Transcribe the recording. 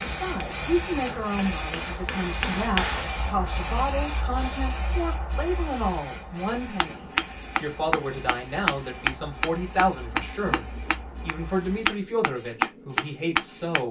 But we can make our own models if it comes to that. Cost of bottle, content, or label and all, 1 penny. If your father were to die now, there'd be some 40,000 for sure. Even for Dmitri Fyodorovich, who he hates so.